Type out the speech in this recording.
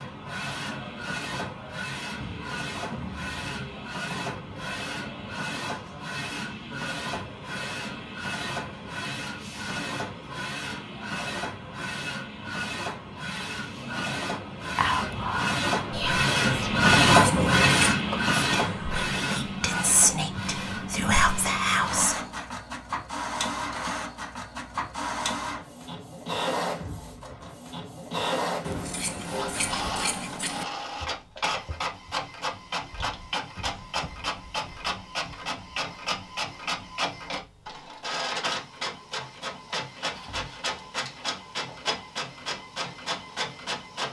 (no speech)